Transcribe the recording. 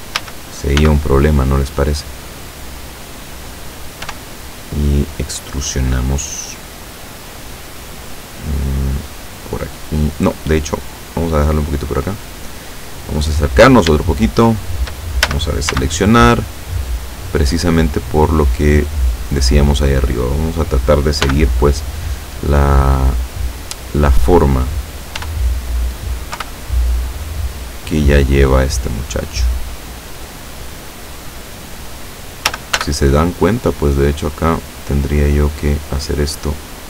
Sería un problema, ¿no les parece? Y extrusionamos por aquí. No, de hecho, vamos a dejarlo un poquito por acá. Vamos a acercarnos otro poquito. Vamos a deseleccionar, precisamente por lo que decíamos ahí arriba. Vamos a tratar de seguir pues la forma que ya lleva este muchacho. Si se dan cuenta, pues de hecho acá tendría yo que hacer esto